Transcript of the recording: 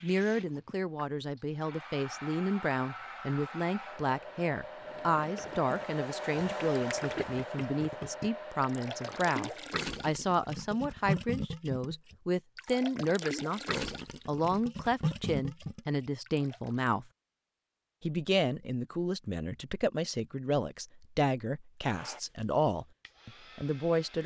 Mirrored in the clear waters, I beheld a face lean and brown, and with lank black hair. Eyes, dark and of a strange brilliance, looked at me from beneath the steep prominence of brow. I saw a somewhat high-bridged nose, with thin, nervous nostrils, a long cleft chin, and a disdainful mouth. He began, in the coolest manner, to pick up my sacred relics, dagger, casts, and all, and the boy stood